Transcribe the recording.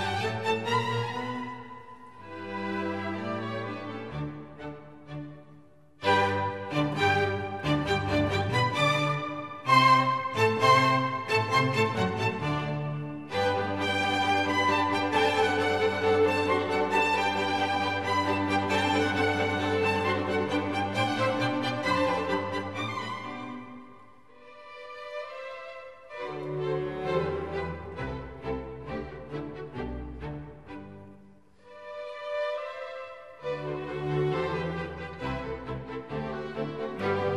(no speech)